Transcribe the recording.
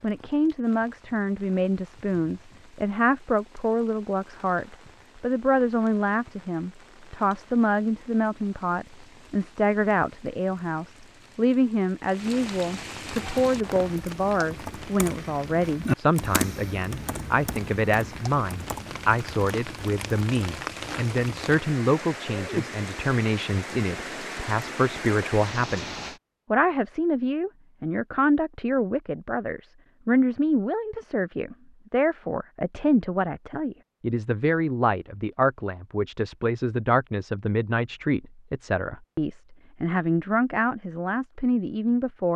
When it came to the mug's turn to be made into spoons, it half broke poor little Gluck's heart, but the brothers only laughed at him, tossed the mug into the melting pot, and staggered out to the alehouse, leaving him, as usual, to pour the gold into bars when it was all ready. Sometimes, again, I think of it as mine. I sort it with the me, and then certain local changes and determinations in it pass for spiritual happenings. What I have seen of you, and your conduct to your wicked brothers, renders me willing to serve you. Therefore, attend to what I tell you. It is the very light of the arc lamp which displaces the darkness of the midnight street, etc. And having drunk out his last penny the evening before,